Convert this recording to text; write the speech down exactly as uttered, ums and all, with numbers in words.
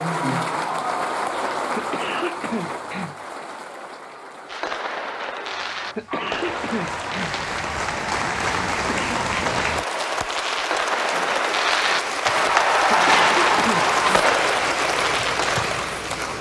(no speech)